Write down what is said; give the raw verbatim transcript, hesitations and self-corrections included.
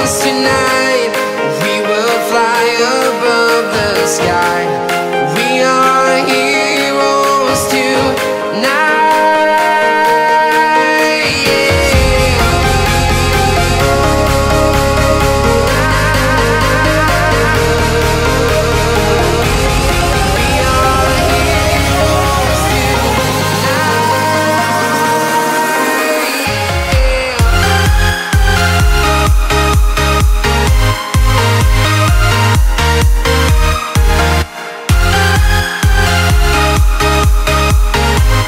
Tonight we will fly above the sky. We are heroes tonight, yeah. We are heroes